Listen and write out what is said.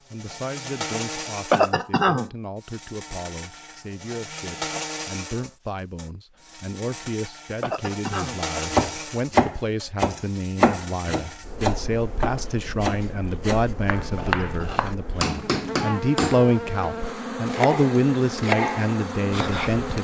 And besides the drink offerings they built an altar to Apollo, saviour of ships, and burnt thigh bones, and Orpheus dedicated his lyre, whence the place has the name of Lyra, then sailed past his shrine and the broad banks of the river, and the plain, and deep flowing Calpe, and all the windless night and the day they bent to